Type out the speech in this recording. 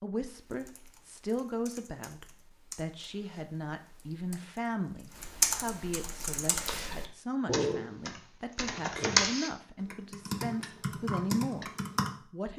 A whisper still goes about that she had not even family, howbeit Celeste had so much family that perhaps she had enough and could dispense with any more. What